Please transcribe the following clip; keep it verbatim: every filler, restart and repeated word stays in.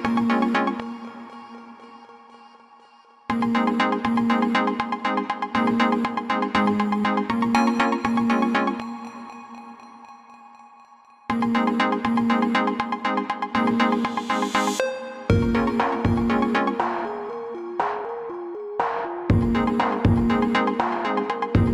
(no speech)